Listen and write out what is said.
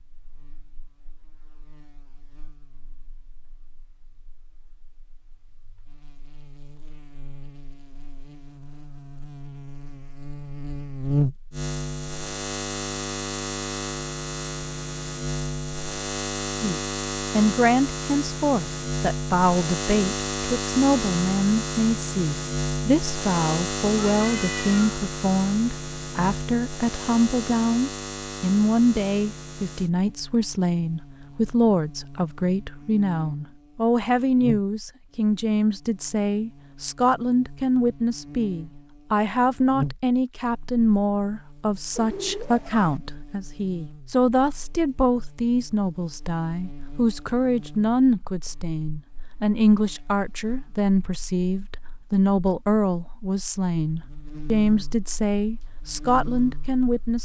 And grant henceforth that foul debate 'Twixt noble men may cease. This vow full well the King performed, After at Humbledown in one day 50 knights were slain, with lords of great renown. O heavy news, King James did say, Scotland can witness be, I have not any captain more Of such account as he. So thus did both these nobles die, Whose courage none could stain. An English archer then perceived The noble Earl was slain. James did say, Scotland can witness